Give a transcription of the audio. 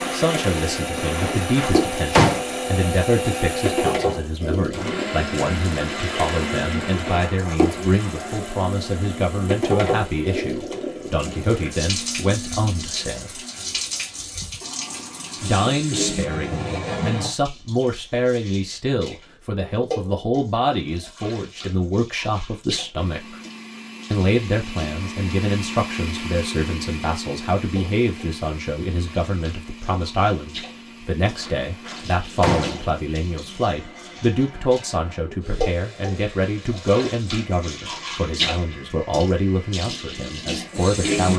Sancho listened to him with the deepest attention, and endeavored to fix his counsels in his memory, like one who meant to follow them and by their means bring the full promise of his government to a happy issue. Don Quixote then went on to say, "Dine sparingly, and sup more sparingly still, for the health of the whole body is forged in the workshop of the stomach," and laid their plans and given instructions to their servants and vassals how to behave to Sancho in his government of the promised island. The next day, that following Clavileño's flight, the Duke told Sancho to prepare and get ready to go and be governor, for his islanders were already looking out for him as for the shower